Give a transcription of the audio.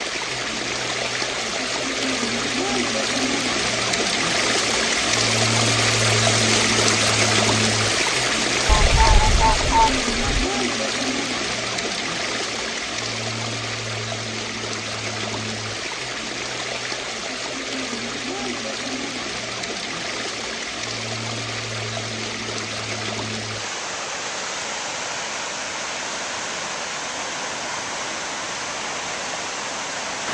(no speech)